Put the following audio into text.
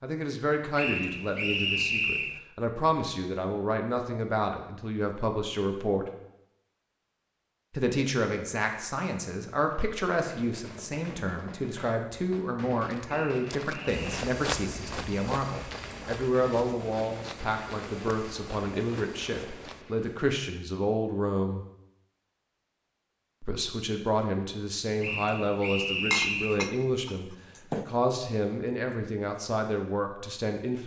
I think it is very kind of you to let me into this secret, and I promise you that I will write nothing about it until you have published your report. To the teacher of exact sciences are picturesque use of the same term to describe two or more entirely different things never ceases to be a marvel. Everywhere along the walls, packed like the berths upon an immigrant ship, lay the Christians of old Rome, which had brought him to the same high level as the rich and brilliant Englishmen, and caused him in everything outside their work to stand infinitely